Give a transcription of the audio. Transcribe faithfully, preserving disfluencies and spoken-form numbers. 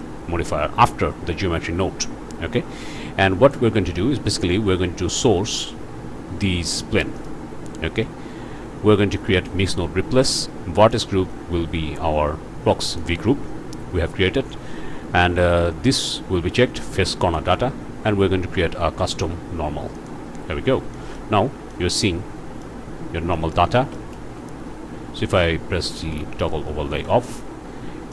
modifier after the geometry node. Okay, and what we're going to do is basically we're going to source the spline. Okay, we're going to create mix node replace. Vertex group will be our box V group we have created, and uh, this will be checked face corner data, and we're going to create a custom normal. There we go. Now you're seeing your normal data. So if I press the toggle overlay off,